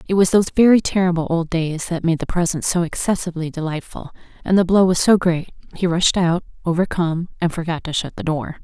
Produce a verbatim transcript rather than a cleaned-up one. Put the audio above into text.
It was those very terrible old days that made the present so excessively delightful, and the blow was so great, he rushed out, overcome, and forgot to shut the door.